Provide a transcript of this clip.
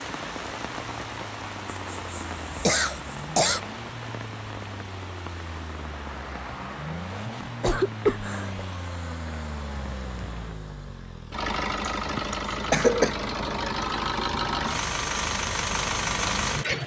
(no speech)